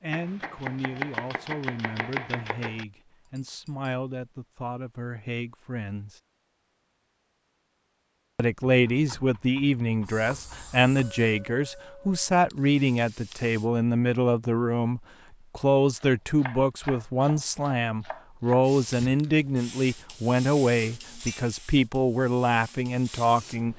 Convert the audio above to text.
And Cornélie also remembered The Hague, and smiled at the thought of her Hague friends, ladies with the evening dress, and the Jagers, who sat reading at the table in the middle of the room, closed their 2 books with one slam, rose and indignantly went away because people were laughing and talking